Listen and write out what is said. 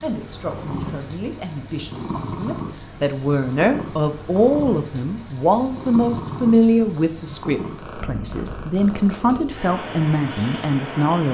And it struck me suddenly and visually ultimate that Werner, of all of them, was the most familiar with the script places. Then confronted Phelps and Manton and the scenario